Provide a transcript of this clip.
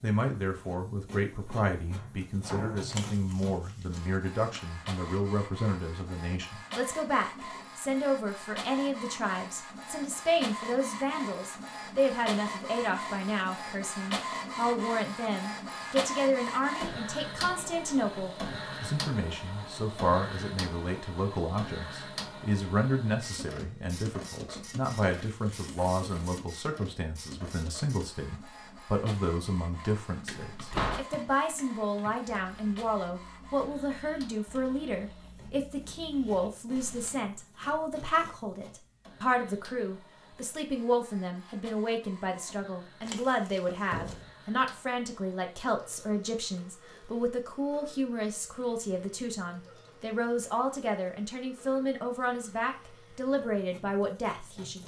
They might therefore, with great propriety, be considered as something more than a mere deduction from the real representatives of the nation. Let's go back. Send over for any of the tribes. Send to Spain for those Vandals. They have had enough of Adolf by now, curse him. I'll warrant them. Get together an army and take Constantinople. This information, so far as it may relate to local objects, is rendered necessary and difficult, not by a difference of laws and local circumstances within a single state, but of those among different states. If the bison bull lie down and wallow, what will the herd do for a leader? If the king wolf lose the scent, how will the pack hold it? The heart of the crew, the sleeping wolf in them, had been awakened by the struggle, and blood they would have, and not frantically like Celts or Egyptians, but with the cool, humorous cruelty of the Teuton. They rose all together, and turning Philemon over on his back, deliberated by what death he should